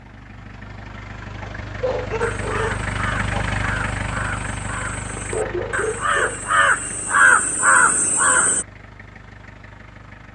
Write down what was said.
(no speech)